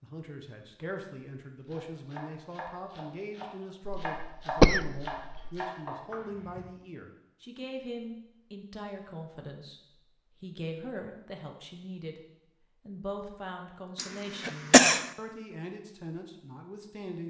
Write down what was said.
The hunters had scarcely entered the bushes when they saw Top engaged in a struggle with an animal which he was holding by the ear. She gave him entire confidence. He gave her the help she needed, and both found consolation in the property and its tenants, notwithstanding